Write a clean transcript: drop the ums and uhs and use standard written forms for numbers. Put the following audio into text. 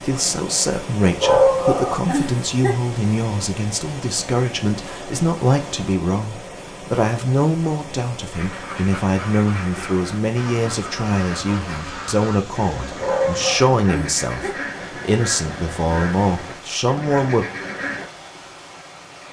Feel so certain, Rachel, that the confidence you hold in yours against all discouragement is not like to be wrong, that I have no more doubt of him than if I had known him through as many years of trial as you have, his own accord, and showing himself innocent before them all. Someone would